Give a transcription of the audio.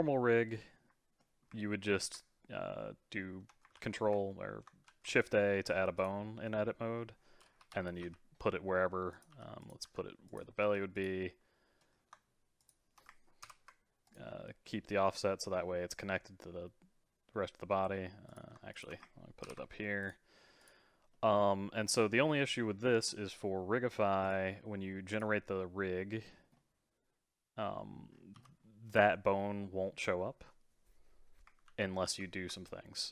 normal rig, you would just do Control or Shift A to add a bone in edit mode, and then you'd put it wherever. Let's put it where the belly would be. Keep the offset so that way it's connected to the rest of the body. Actually, let me put it up here. And so the only issue with this is for Rigify, when you generate the rig, that bone won't show up unless you do some things.